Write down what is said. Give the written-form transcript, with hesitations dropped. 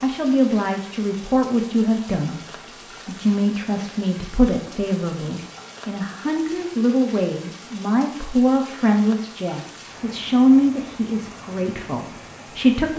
I shall be obliged to report what you have done, but you may trust me to put it favorably. In 100 little ways my poor friendless Jack has shown me that he is grateful." She took